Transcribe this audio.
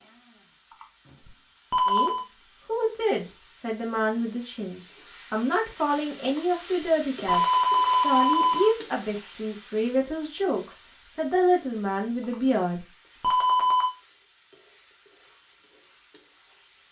James? Who did? Said the man with the chins. I'm not calling any of you dirty cats. Charlie is a bit too free with his jokes, said the little man with the beard.